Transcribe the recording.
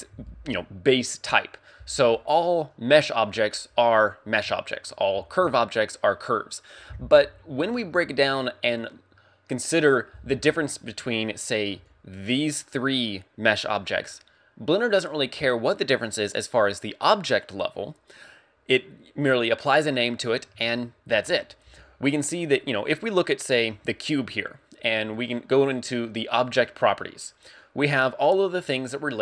base type. So all mesh objects are mesh objects. All curve objects are curves. But when we break it down and consider the difference between, say, these three mesh objects, Blender doesn't really care what the difference is as far as the object level. It merely applies a name to it, and that's it. We can see that, if we look at, say, the cube here, and we can go into the object properties, we have all of the things that relate